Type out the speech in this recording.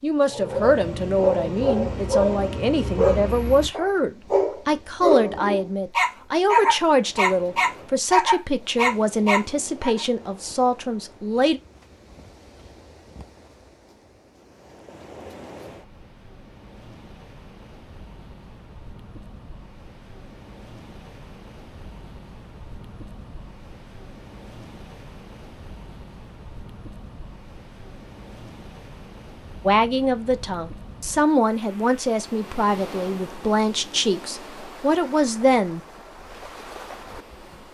You must have heard him to know what I mean. It's unlike anything that ever was heard. I colored, I admit. I overcharged a little, for such a picture was in anticipation of Saltram's late... wagging of the tongue. Someone had once asked me privately with blanched cheeks what it was then